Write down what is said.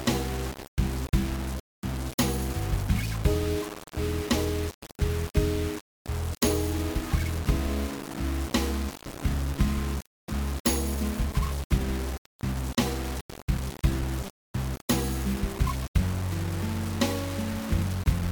(no speech)